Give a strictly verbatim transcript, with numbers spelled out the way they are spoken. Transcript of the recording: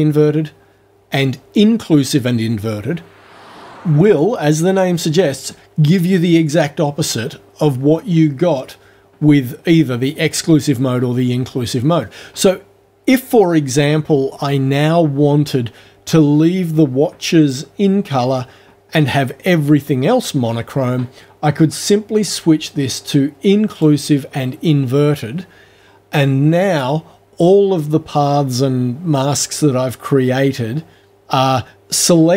inverted and inclusive and inverted will, as the name suggests, give you the exact opposite of what you got with either the exclusive mode or the inclusive mode. So if, for example, I now wanted to leave the watches in color and have everything else monochrome, I could simply switch this to inclusive and inverted, and now all of the paths and masks that I've created are selected